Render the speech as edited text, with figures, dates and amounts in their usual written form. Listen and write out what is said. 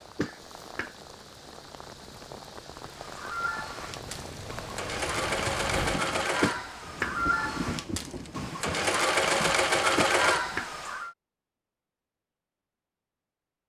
(no speech)